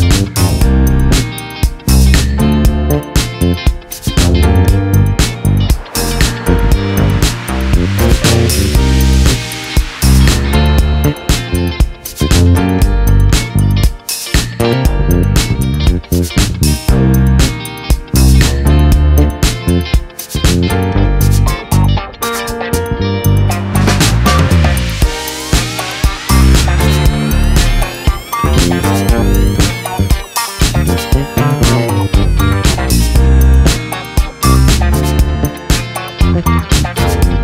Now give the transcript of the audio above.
(no speech)